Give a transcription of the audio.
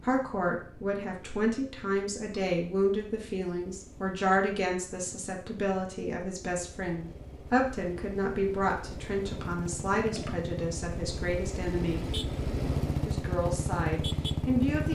Harcourt would have 20 times a day wounded the feelings or jarred against the susceptibility of his best friend. Upton could not be brought to trench upon the slightest prejudice of his greatest enemy. His girl sighed. In view of the